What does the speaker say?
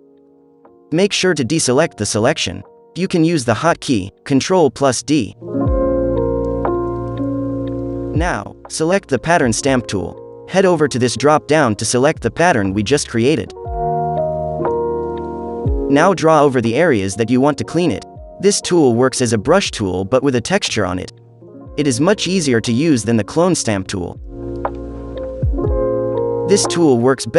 Make sure to deselect the selection. You can use the hotkey, Ctrl+D. Now, select the Pattern Stamp tool. Head over to this drop-down to select the pattern we just created. Now draw over the areas that you want to clean it. This tool works as a brush tool but with a texture on it. It is much easier to use than the Clone Stamp tool. This tool works better